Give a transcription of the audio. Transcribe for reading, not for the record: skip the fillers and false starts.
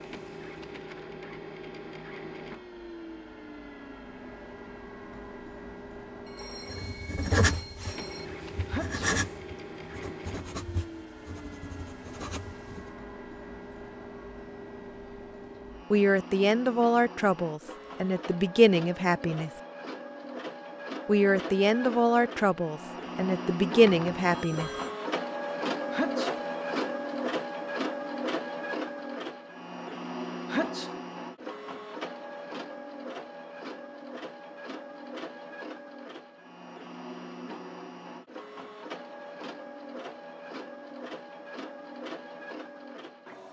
We are at the end of all our troubles and at the beginning of happiness. We are at the end of all our troubles and at the beginning of happiness.